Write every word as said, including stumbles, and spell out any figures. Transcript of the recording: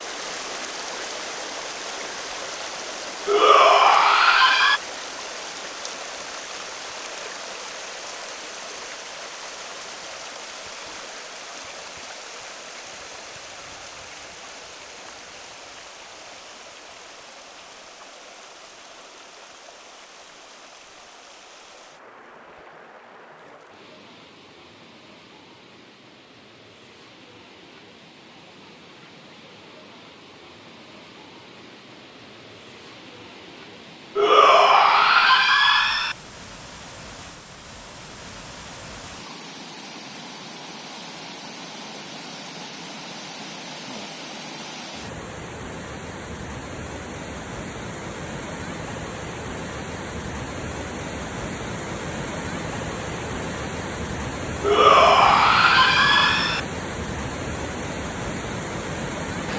(no speech)